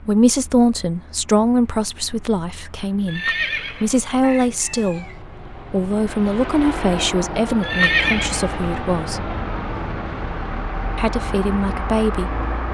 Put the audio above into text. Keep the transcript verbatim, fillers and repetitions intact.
When Missus Thornton, strong and prosperous with life, came in, Missus Hale lay still, although from the look on her face she was evidently conscious of who it was. Had to feed him like a baby,